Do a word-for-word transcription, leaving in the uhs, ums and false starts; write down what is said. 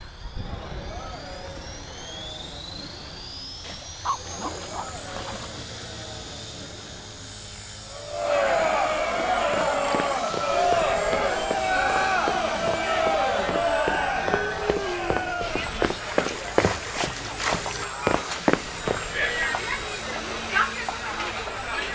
(no speech)